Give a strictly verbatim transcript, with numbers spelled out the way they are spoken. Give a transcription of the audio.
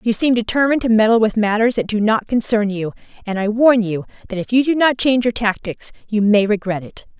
You seem determined to meddle with matters that do not concern you, and I warn you that if you do not change your tactics, you may regret it.